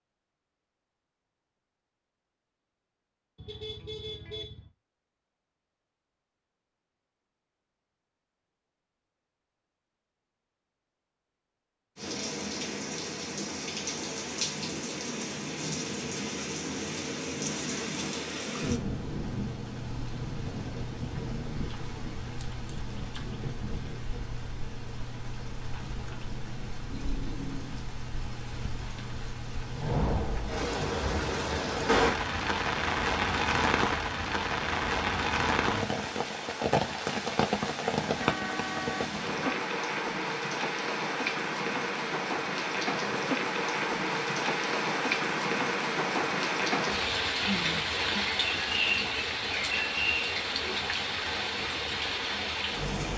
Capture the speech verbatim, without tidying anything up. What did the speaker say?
(no speech)